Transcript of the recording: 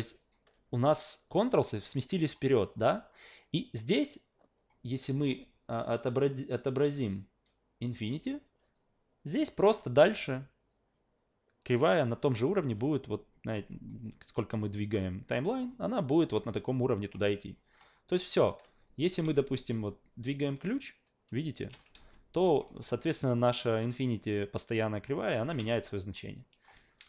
у нас Ctrl сместились вперед, да? И здесь, если мы отобразим Infinity, здесь просто дальше кривая на том же уровне будет, вот, сколько мы двигаем таймлайн, она будет вот на таком уровне туда идти. То есть все. Если мы, допустим, вот двигаем ключ, видите, то, соответственно, наша Infinity постоянная кривая, она меняет свое значение.